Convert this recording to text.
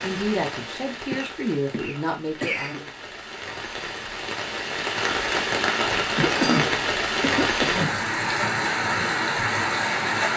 Indeed, I could shed tears for you if it would not make your eyes.